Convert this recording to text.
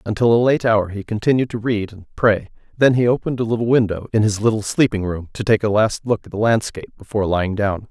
Until a late hour he continued to read and pray. Then he opened a little window in his little sleeping room to take a last look at the landscape before lying down.